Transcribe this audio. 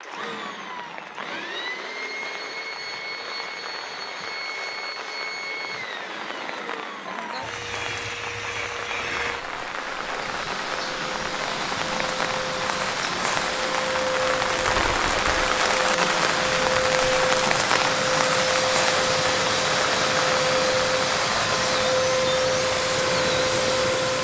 Oh my god.